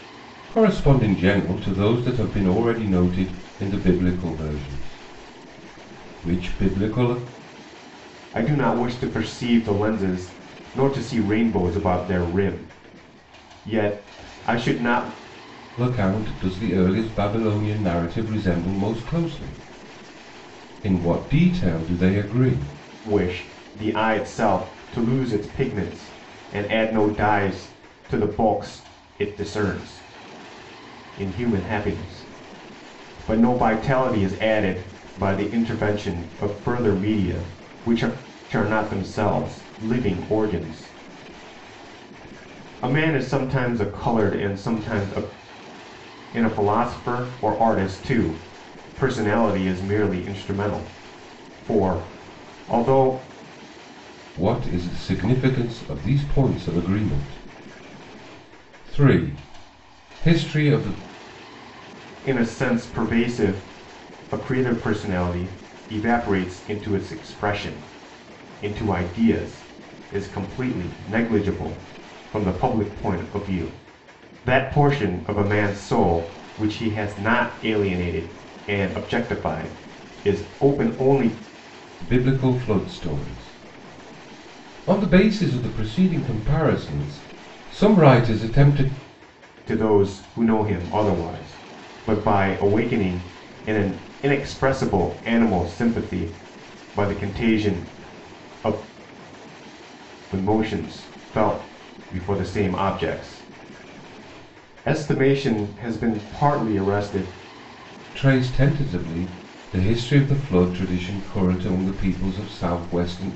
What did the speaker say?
correspond in general to those that have been already noted in the biblical versions. Which biblical? I do not wish to perceive the lenses, nor to see rainbows about their rim. Yet, I should not... What account does the earliest Babylonian narrative resemble most closely? In what detail do they agree? Wish the eye itself to lose its pigments, and add no dyes to the bulks it discerns in human happiness. But no vitality is added by the intervention of further media, which are not themselves living organs. A man is sometimes a colored and sometimes a philosopher or artist too. Personality is merely instrumental. For, although... What is the significance of these points of agreement? 3. History of the... In a sense pervasive, a creative personality evaporates into its expression, into ideas, is completely negligible from the public point of view. That portion of a man's soul which he has not alienated and objectified is open only biblical flood stories. On the basis of the preceding comparisons, some writers attempted to those who know him otherwise, but by awakening in an inexpressible animal sympathy by the contagion of emotions felt before the same objects. Estimation has been partly arrested. Trace tentatively the history of the flood tradition current among the peoples of southwestern